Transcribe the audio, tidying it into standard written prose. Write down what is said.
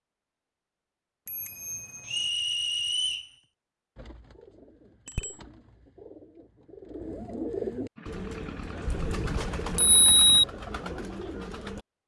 (no speech)